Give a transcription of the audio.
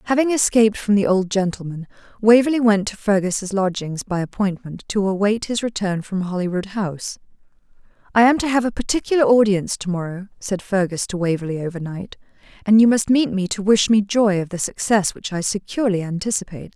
Having escaped from the old gentleman, Waverley went to Fergus's lodgings by appointment to await his return from Holyrood House. "I am to have a particular audience tomorrow," said Fergus to Waverley overnight, "and you must meet me to wish me joy of the success which I securely anticipate."